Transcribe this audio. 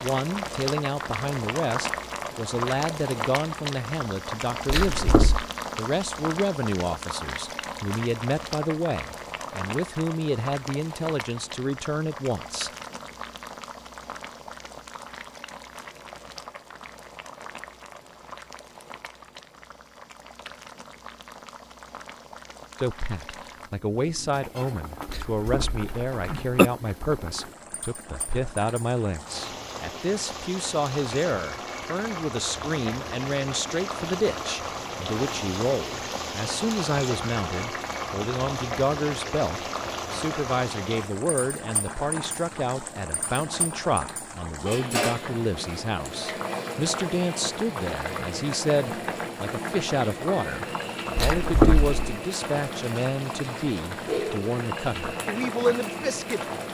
One, tailing out behind the rest, was a lad that had gone from the hamlet to Dr. Livesey's. The rest were revenue officers, whom he had met by the way, and with whom he had had the intelligence to return at once. So Pat, like a wayside omen, to arrest me ere I carry out my purpose, took the pith out of my legs. At this, Pugh saw his error, turned with a scream, and ran straight for the ditch, into which he rolled. As soon as I was mounted, holding on to Dogger's belt, the supervisor gave the word, and the party struck out at a bouncing trot on the road to Dr. Livesey's house. Mr. Dance stood there, as he said, like a fish out of water. All he could do was to dispatch a man to B to warn the cutter. Weevil and the biscuit!